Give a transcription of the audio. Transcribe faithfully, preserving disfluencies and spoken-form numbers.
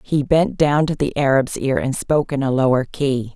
He bent down to the Arab's ear and spoke in a lower key.